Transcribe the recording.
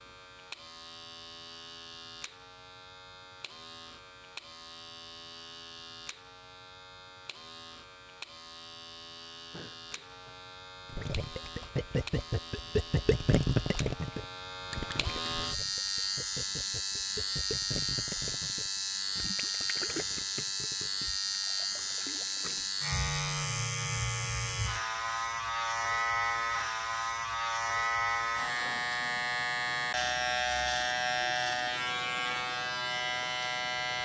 (no speech)